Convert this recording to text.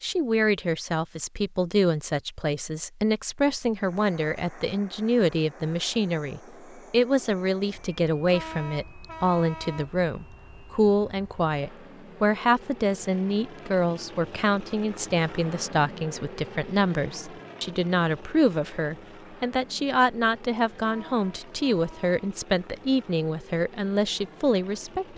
She wearied herself as people do in such places, in expressing her wonder at the ingenuity of the machinery. It was a relief to get away from it all into the room, cool and quiet, where half a dozen neat girls were counting and stamping the stockings with different numbers. She did not approve of her, and that she ought not to have gone home to tea with her and spent the evening with her unless she fully respected